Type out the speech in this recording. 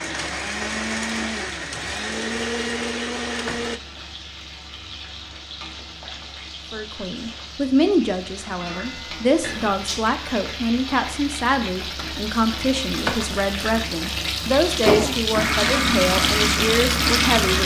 For Queen. With many judges, however, this dog's black coat handicaps him sadly in competition with his red brethren. Those days he wore a feathered tail and his ears were heavy with